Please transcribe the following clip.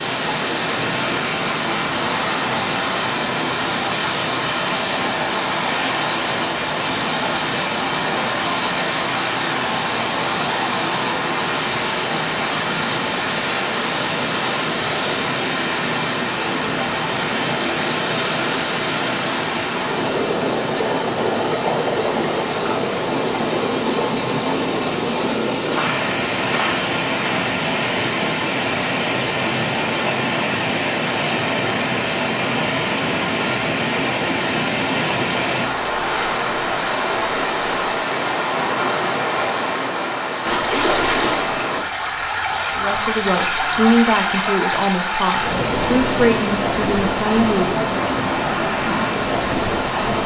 To the rope, leaning back until it was almost taut. Ruth Brayton was in the sunny mood.